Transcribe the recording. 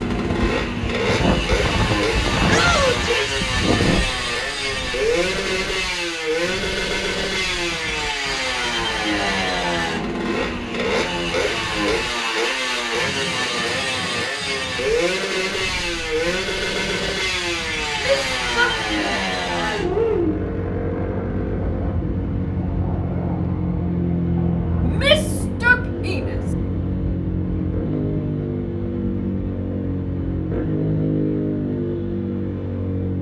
(no speech)